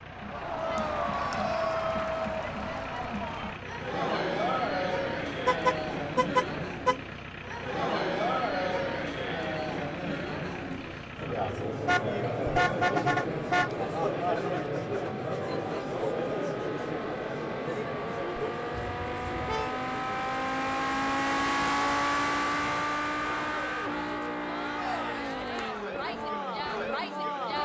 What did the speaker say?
(no speech)